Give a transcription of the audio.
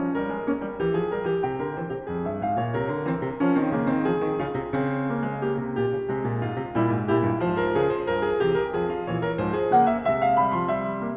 (no speech)